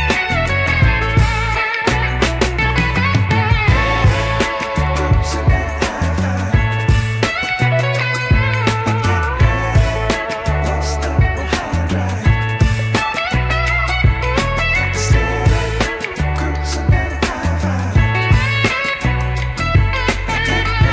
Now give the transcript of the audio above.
(no speech)